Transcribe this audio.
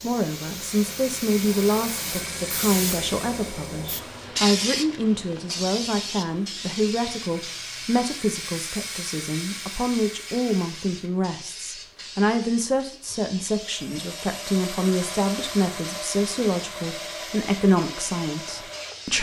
Moreover, since this may be the last book of the kind I shall ever publish, I have written into it as well as I can the heretical, metaphysical scepticism upon which all my thinking rests, and I have inserted certain sections reflecting upon the established methods of sociological and economic science.